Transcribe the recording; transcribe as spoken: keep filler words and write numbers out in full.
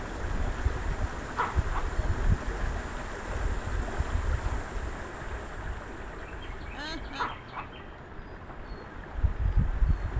Mhm.